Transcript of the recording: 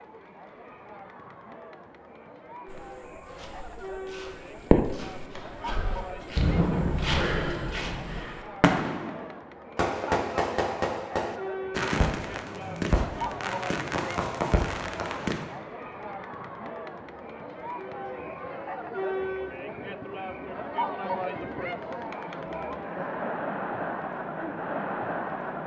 (no speech)